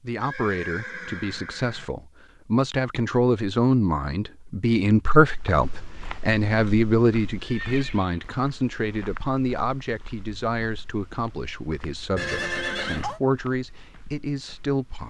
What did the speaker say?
The operator, to be successful, must have control of his own mind, be in perfect health, and have the ability to keep his mind concentrated upon the object he desires to accomplish with his subject. In forgeries, it is still possible.